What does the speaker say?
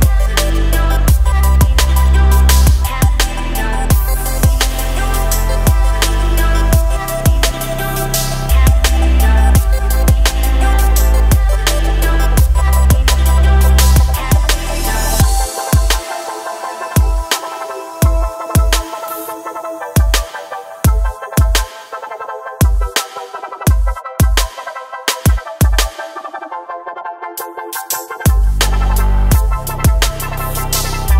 (no speech)